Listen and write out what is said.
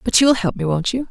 But you will help me, won't you?